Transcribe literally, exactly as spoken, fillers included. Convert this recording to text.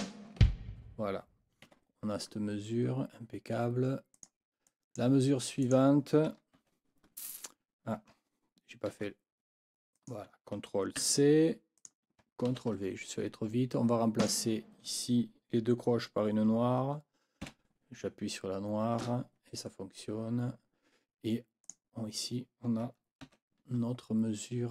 Voilà. On a cette mesure, impeccable. La mesure suivante. Ah, j'ai pas fait. Voilà, contrôle C, contrôle V. Je suis allé trop vite. On va remplacer ici les deux croches par une noire. J'appuie sur la noire et ça fonctionne. Et bon, ici, on a notre mesure